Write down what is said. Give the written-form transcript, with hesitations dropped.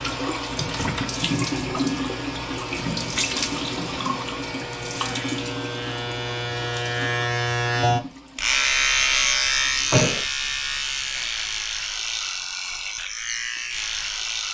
(no speech)